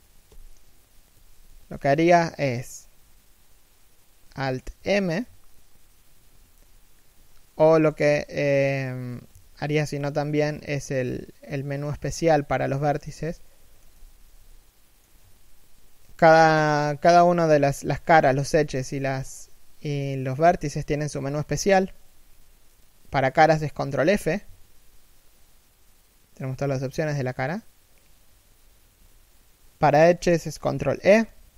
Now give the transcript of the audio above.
lo que haría es Alt M, o lo que haría si no también es el menú especial para los vértices. Cada una de las caras, los edges y los vértices tienen su menú especial. Para caras es Control F. Tenemos todas las opciones de la cara. Para edges es Control E.